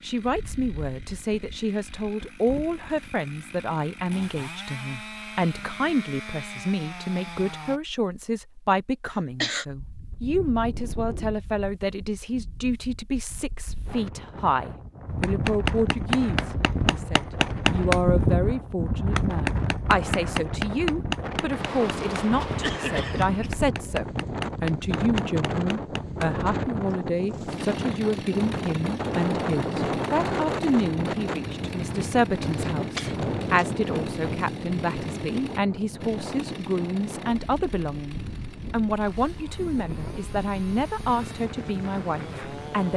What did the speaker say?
She writes me word to say that she has told all her friends that I am engaged to her, and kindly presses me to make good her assurances by becoming so. You might as well tell a fellow that it is his duty to be 6 feet high. Filippo Portuguese, he said, you are a very fortunate man. I say so to you, but of course it is not to be said that I have said so. And to you, gentlemen, a happy holiday such as you have given him and his. That afternoon he reached Mr. Surbiton's house, as did also Captain Battersby and his horses, grooms, and other belongings. And what I want you to remember is that I never asked her to be my wife, and